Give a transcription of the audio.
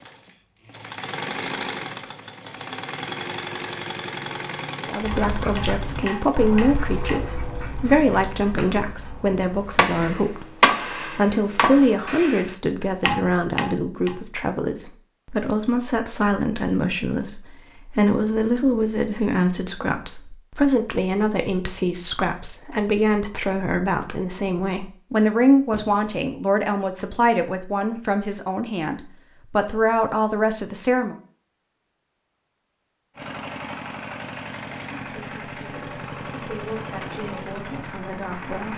Other black objects came popping more creatures, very like jumping jacks when their boxes are unhooked, until fully 100 stood gathered around our little group of travellers. But Ozma sat silent and motionless, and it was the little wizard who answered Scraps. Presently another imp seized Scraps and began to throw her about in the same way. When the ring was wanting, Lord Elmwood supplied it with one from his own hand, but throughout all the rest of the ceremony, he looked at Gina Borton from the dark well.